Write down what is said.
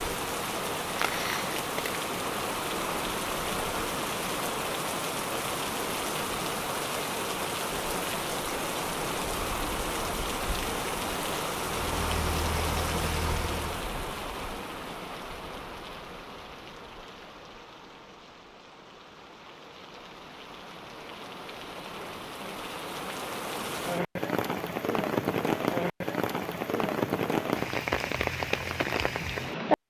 (no speech)